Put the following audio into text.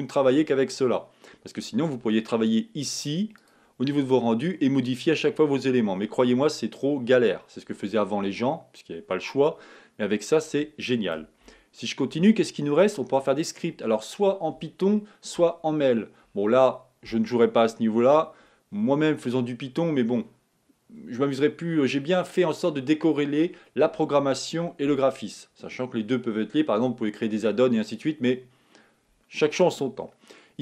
ne travaillez qu'avec cela. Parce que sinon, vous pourriez travailler ici, au niveau de vos rendus, et modifier à chaque fois vos éléments. Mais croyez-moi, c'est trop galère. C'est ce que faisaient avant les gens, puisqu'il n'y avait pas le choix. Mais avec ça, c'est génial. Si je continue, qu'est-ce qui nous reste? On pourra faire des scripts. Alors, soit en Python, soit en mail. Bon, là, je ne jouerai pas à ce niveau-là. Moi-même, faisant du Python, mais bon, je m'amuserai plus. J'ai bien fait en sorte de décorréler la programmation et le graphisme. Sachant que les deux peuvent être liés. Par exemple, vous pouvez créer des add-ons et ainsi de suite, mais chaque chose en son temps.